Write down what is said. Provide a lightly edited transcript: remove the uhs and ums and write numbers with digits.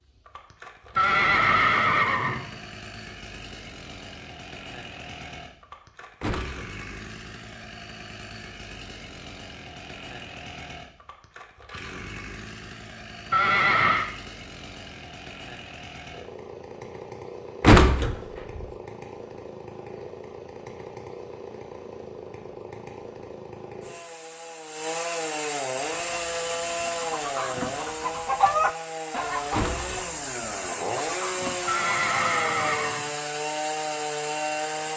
(no speech)